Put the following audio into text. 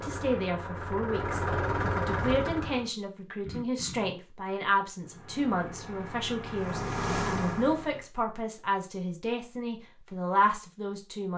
to stay there for 4 weeks, with the declared intention of recruiting his strength by an absence of 2 months from official cares, and with no fixed purpose as to his destiny for the last of those 2 months.